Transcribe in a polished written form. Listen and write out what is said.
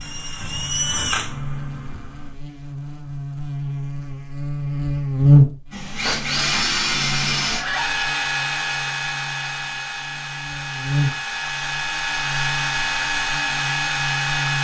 (no speech)